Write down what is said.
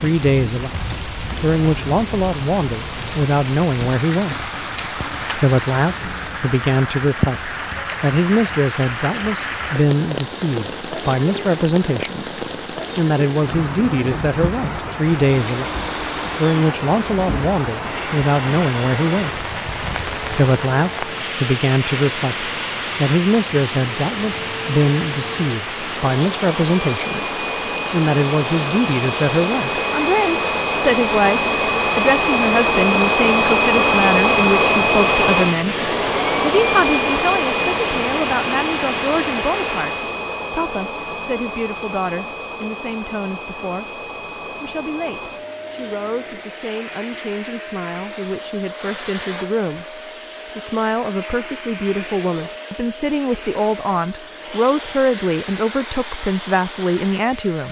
3 days elapsed, during which Launcelot wandered without knowing where he went, till at last he began to reflect that his mistress had doubtless been deceived by misrepresentation, and that it was his duty to set her right. 3 days elapsed, during which Launcelot wandered without knowing where he went, till at last he began to reflect that his mistress had doubtless been deceived by misrepresentation, and that it was his duty to set her right. "André," said his wife, addressing her husband in the same coquettish manner in which she spoke to other men, "the Vicomte has been telling us such a tale about Mademoiselle George and Bonaparte." "Papa," said his beautiful daughter, in the same tone as before, "we shall be late." She rose with the same unchanging smile with which she had first entered the room, the smile of a perfectly beautiful woman. She had been sitting with the old aunt, rose hurriedly and overtook Prince Vasily in the anteroom.